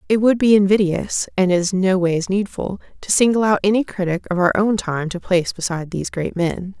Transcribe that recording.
It would be invidious, and is no ways needful, to single out any critic of our own time to place beside these great men.